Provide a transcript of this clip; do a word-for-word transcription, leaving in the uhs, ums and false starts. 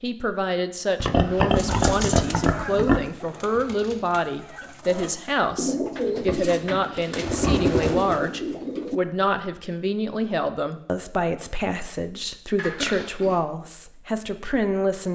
He provided such enormous quantities of clothing for her little body that his house, if it had not been exceedingly large, would not have conveniently held them. By its passage through the church walls, Hester Prynne listened